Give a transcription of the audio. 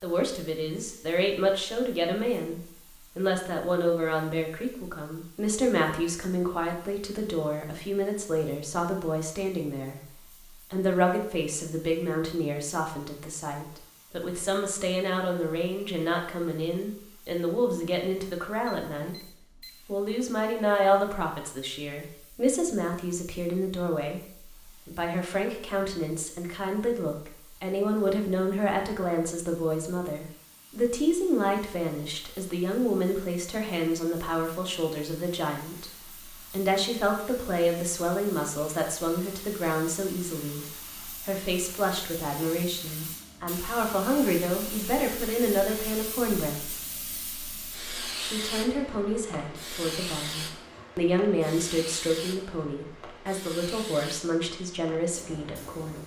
The worst of it is, there ain't much show to get a man. Unless that one over on Bear Creek will come. Mr. Matthews, coming quietly to the door a few minutes later, saw the boy standing there, and the rugged face of the big mountaineer softened at the sight. But with some a-stayin' out on the range and not comin' in, and the wolves a-gettin' into the corral at night, we'll lose mighty nigh all the profits this year. Mrs. Matthews appeared in the doorway. By her frank countenance and kindly look, anyone would have known her at a glance as the boy's mother. The teasing light vanished as the young woman placed her hands on the powerful shoulders of the giant, and as she felt the play of the swelling muscles that swung her to the ground so easily, her face flushed with admiration. "I'm powerful hungry, though. You'd better put in another pan of cornbread." She turned her pony's head toward the barn. The young man stood stroking the pony as the little horse munched his generous feed of corn.